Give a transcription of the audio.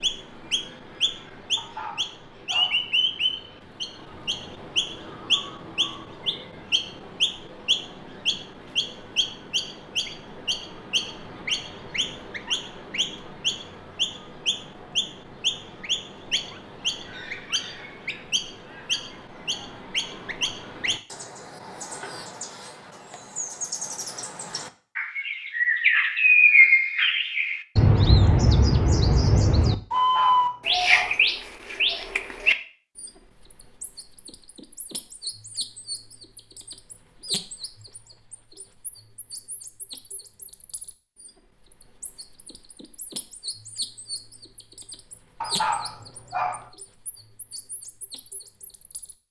(no speech)